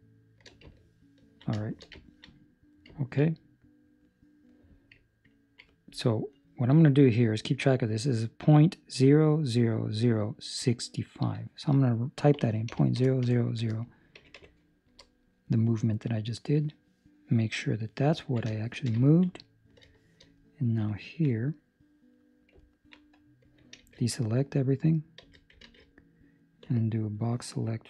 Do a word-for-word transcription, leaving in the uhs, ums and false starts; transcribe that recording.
All right. Okay. So what I'm going to do here is keep track of this. This is zero point zero zero zero six five. So I'm going to type that in, zero point zero zero zero, the movement that I just did. Make sure that that's what I actually moved. And now here, deselect everything and do a box select